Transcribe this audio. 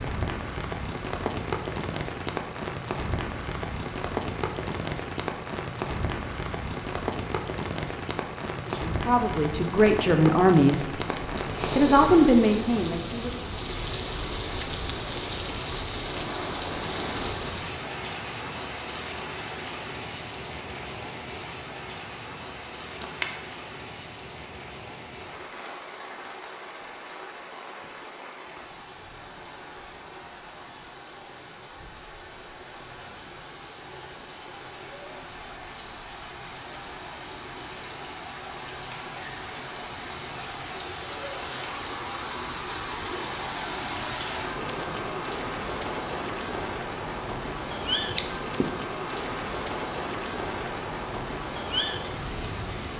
Probably to great German armies, it has often been maintained that she was...